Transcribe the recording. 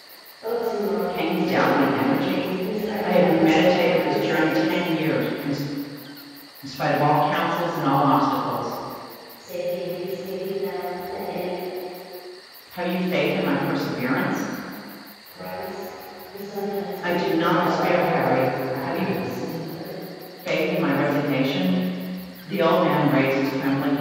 Hangs down my energy. I have meditated this journey 10 years, in spite of all counsels and all obstacles. Have you faith in my perseverance? I do not despair, Harry. Have you faith in my resignation? The old man raised his trembling